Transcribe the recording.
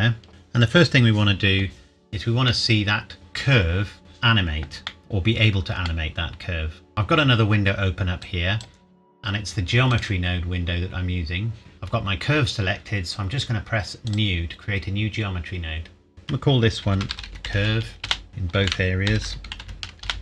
And the first thing we want to do is we want to see that curve animate, or be able to animate that curve. I've got another window open up here, and it's the geometry node window that I'm using. I've got my curve selected, so I'm just going to press new to create a new geometry node. We'll call this one curve in both areas.